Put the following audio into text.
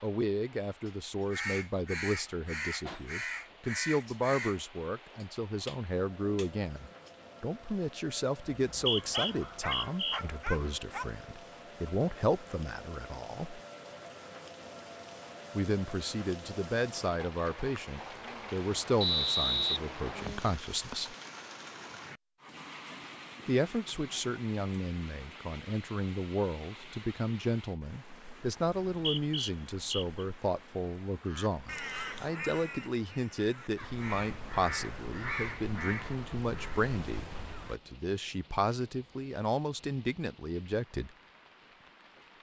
A wig, after the sores made by the blister had disappeared, concealed the barber's work until his own hair grew again. "Don't permit yourself to get so excited, Tom," interposed her friend. "It won't help the matter at all." We then proceeded to the bedside of our patient. There were still no signs of approaching consciousness. The efforts which certain young men make on entering the world to become gentlemen is not a little amusing to sober, thoughtful lookers-on. I delicately hinted that he might possibly have been drinking too much brandy, but to this she positively and almost indignantly objected.